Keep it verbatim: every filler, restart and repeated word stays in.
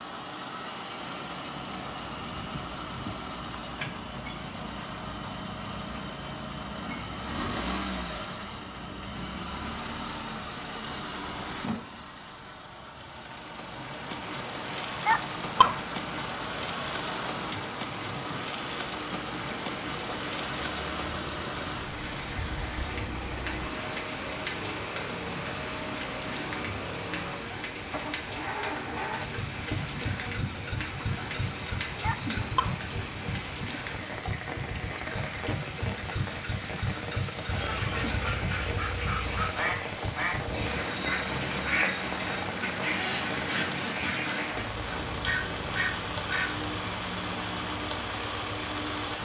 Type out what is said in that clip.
(no speech)